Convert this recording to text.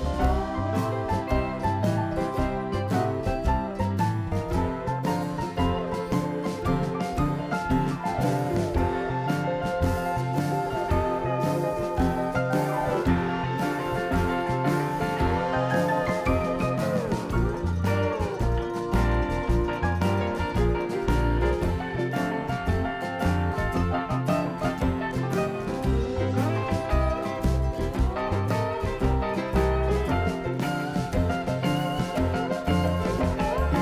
(no speech)